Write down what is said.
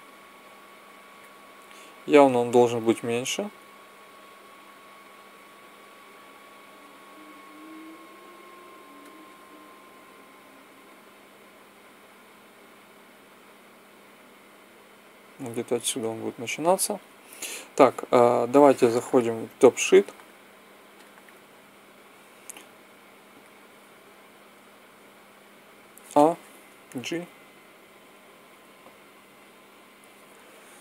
Явно он должен быть меньше. Где-то отсюда он будет начинаться. Так, давайте заходим в TopSheet. G.